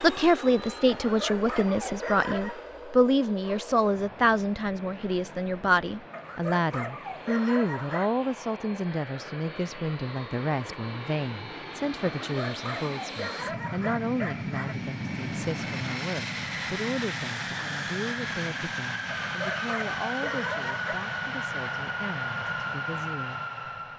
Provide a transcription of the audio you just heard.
Look carefully at the state to which your wickedness has brought you. Believe me, your soul is 1,000 times more hideous than your body." Aladdin, who knew that all the Sultan's endeavors to make this window like the rest were in vain, sent for the jewelers and goldsmiths, and not only commanded them to desist from their work, but ordered them to undo what they had begun, and to carry all their jewels back to the Sultan and to the Vizir.